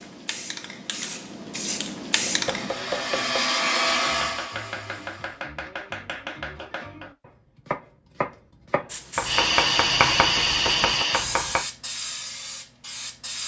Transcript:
(no speech)